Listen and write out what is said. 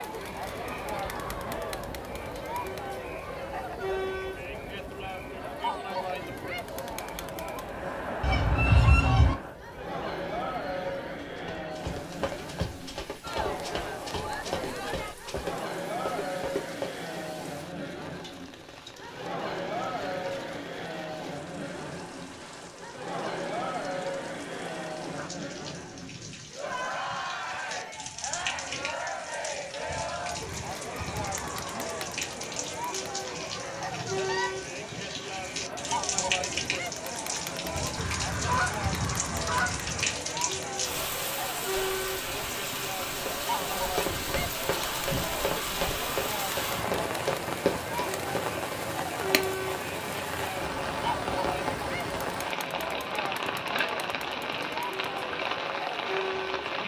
(no speech)